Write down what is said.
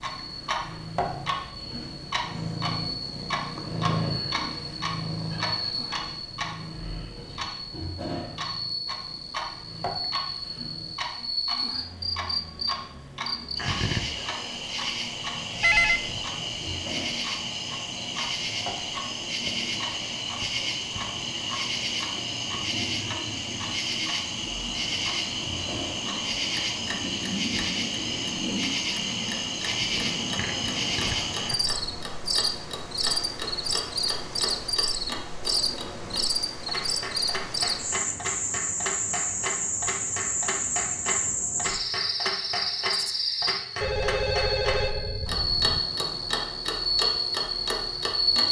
(no speech)